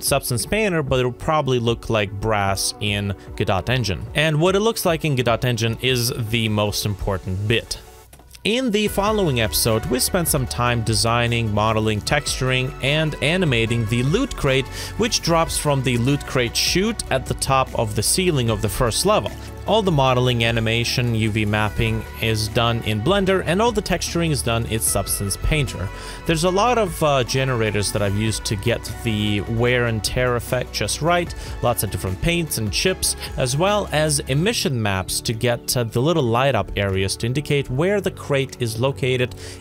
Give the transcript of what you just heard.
Substance Painter, but it'll probably look like brass in Godot Engine. And what it looks like in Godot Engine is the most important bit. In the following episode, we spent some time designing, modeling, texturing, and animating the loot crate, which drops from the loot crate chute at the top of the ceiling of the first level. All the modeling, animation, UV mapping is done in Blender, and all the texturing is done in Substance Painter. There's a lot of generators that I've used to get the wear and tear effect just right, lots of different paints and chips, as well as emission maps to get the little light up areas to indicate where the crate is located